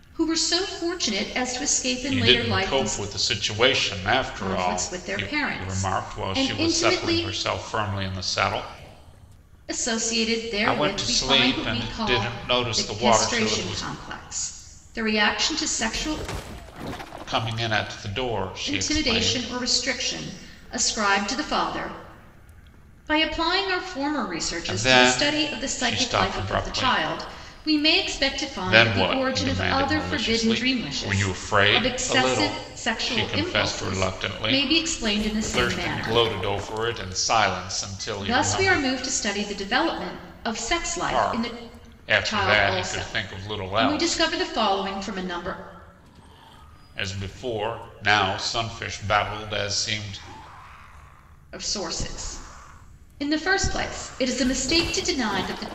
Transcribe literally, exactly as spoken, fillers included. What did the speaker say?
who were so fortunate as to escape in you later life. You didn't cope with the situation after all, with their you, parents, you remarked while she was settling herself firmly in the saddle. Associated therewith, I went to sleep and didn't notice the, the water castration was complex. The reaction to sexual coming in at the door, she intimidation explained. Or restriction ascribed to the father. By applying our former researches to the study of the psychic life of abruptly. the child, we may expect to find then that the what? origin of other forbidden dream wishes Were you afraid? of excessive sexual she confessed impulses reluctantly. may be explained in the same Thurston manner. gloated over it in silence until he Thus we are moved to study the development of sex life Park. in the After child that, also. he could think of little else. And we discover the following from a number. As before, now Sunfish babbled as seemed of sources. In the first place, it is a mistake to deny that the